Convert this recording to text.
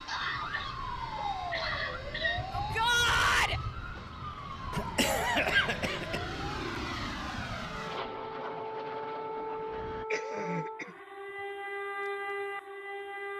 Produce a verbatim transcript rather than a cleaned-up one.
Oh, God!